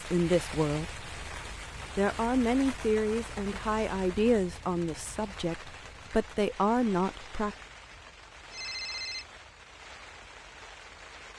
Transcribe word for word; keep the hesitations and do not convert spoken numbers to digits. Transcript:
in this world. There are many theories and high ideas on this subject, but they are not practical.